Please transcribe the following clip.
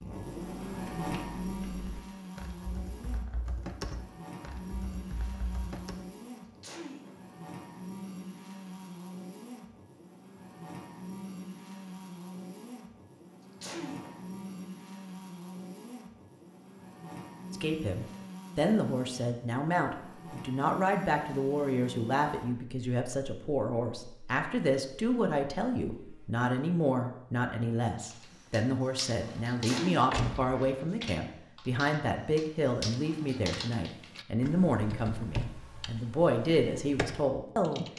Escape him. Then the horse said, "Now mount. Do not ride back to the warriors who laugh at you because you have such a poor horse. After this, do what I tell you. Not any more, not any less." Then the horse said, "Now lead me off far away from the camp, behind that big hill, and leave me there tonight, and in the morning come for me." And the boy did as he was told. Oh,